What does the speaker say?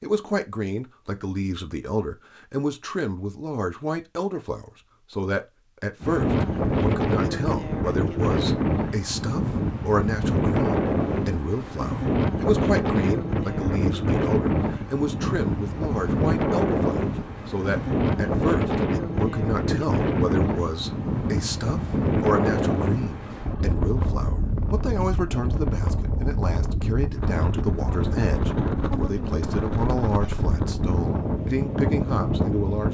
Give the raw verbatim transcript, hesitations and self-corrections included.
It was quite green, like the leaves of the elder, and was trimmed with large white elderflowers, so that at first one could not tell whether it was a stuff or a natural crop and real flower. It was quite green, like the leaves of the elder, and was trimmed with large white elderflowers, so that at first one could not tell whether it was a stuff or a natural green and real flower. But they always returned to the basket, and at last carried it down to the water's edge, where they placed it upon a large flat stone, picking hops into a large